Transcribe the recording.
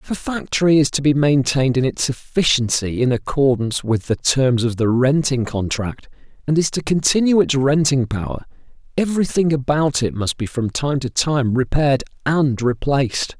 The factory is to be maintained in its efficiency in accordance with the terms of the renting contract and is to continue its renting power. Everything about it must be from time to time repaired and replaced.